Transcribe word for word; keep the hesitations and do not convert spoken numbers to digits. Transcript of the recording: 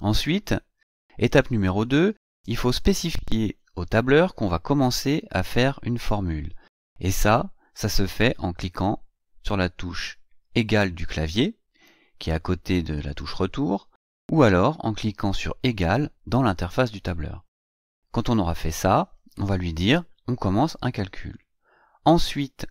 Ensuite, étape numéro deux, il faut spécifier au tableur qu'on va commencer à faire une formule. Et ça, ça se fait en cliquant sur la touche égale du clavier, qui est à côté de la touche retour, ou alors en cliquant sur égal dans l'interface du tableur. Quand on aura fait ça, on va lui dire on commence un calcul. Ensuite,